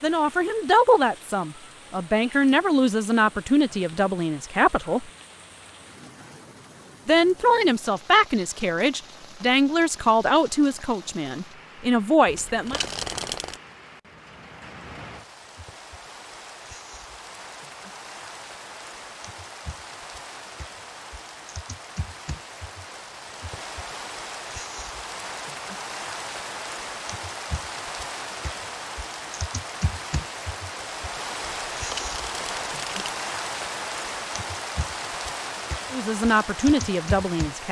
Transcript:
then offer him double that sum. A banker never loses an opportunity of doubling his capital. Then, throwing himself back in his carriage, Danglars called out to his coachman, in a voice that might... loses an opportunity of doubling his capital.